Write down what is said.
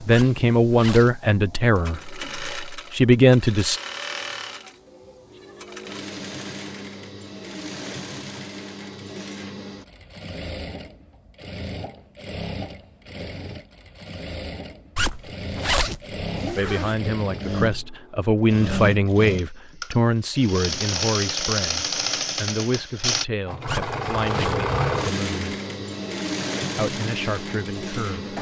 Then came a wonder and a terror. She began to behind him like the crest of a wind-fighting wave, torn seaward in hoary spray, and the whisk of his tail kept blinding the eye of the moon. Out in a sharp-driven curve,